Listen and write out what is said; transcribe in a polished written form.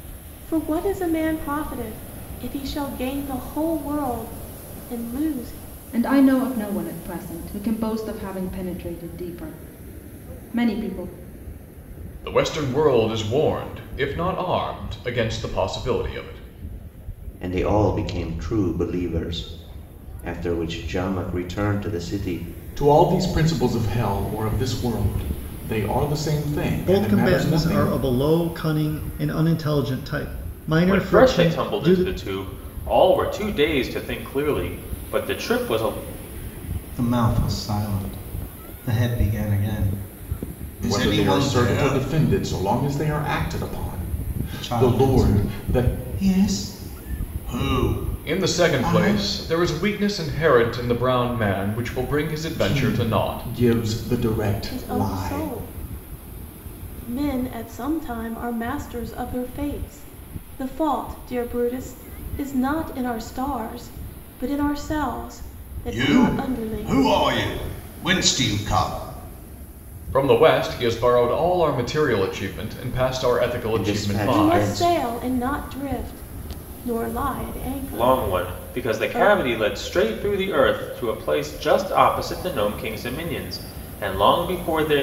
For what is a man profited, if he shall gain the whole world and lose? And I know of no one at present who can boast of having penetrated deeper. Many people. The Western world is warned, if not armed, against the possibility of it. And they all became true believers, after which Jamak returned to the city. To all these principles of hell or of this world, they are the same thing. Both combatants are of a low, cunning, and unintelligent type. When first they tumbled into the tube, all were too dazed to think clearly, but the trip was a... The mouth was silent. The head began again. Whether they are asserted or defended, so long as they are acted upon. The Lord, that... Yes? Who? In the second place, there is a weakness inherent in the brown man which will bring his adventure to naught. Gives the direct lie. Soul. Men at some time are masters of their fates. The fault, dear Brutus, is not in our stars, but in ourselves. That you? Who are you? Whence do you come? From the West, he has borrowed all our material achievement and passed our ethical achievement by. We must sail and not drift, nor lie at anchor. Long one, because the cavity led straight through the earth to a place just opposite the Gnome King's dominions, and long before their